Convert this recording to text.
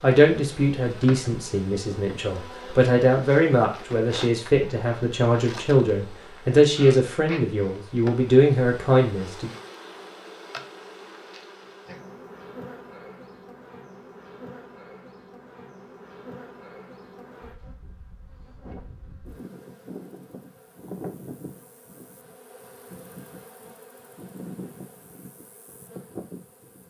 I don't dispute her decency, Mrs. Mitchell, but I doubt very much whether she is fit to have the charge of children, and as she is a friend of yours, you will be doing her a kindness to...